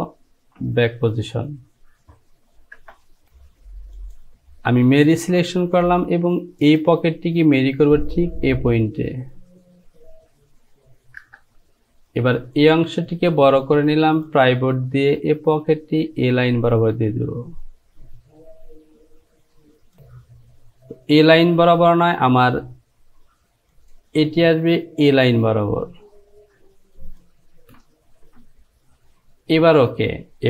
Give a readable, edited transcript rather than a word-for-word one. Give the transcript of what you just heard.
Back position আমি Mary selection করলাম এবং এই পকেটটিকে মেরি করব ঠিক এই পয়েন্টে। এবার এই অংশটিকে বড় করে নিলাম, প্রাইভেট দিয়ে এই পকেটটি এ লাইন বরাবর দিয়ে দেব। এ লাইন বরাবর নয়, আমার এটি আসবে এ লাইন বরাবর। এবার ওকে।